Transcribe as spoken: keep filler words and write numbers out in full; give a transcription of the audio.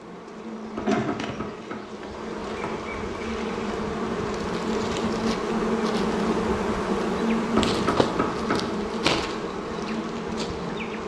(no speech)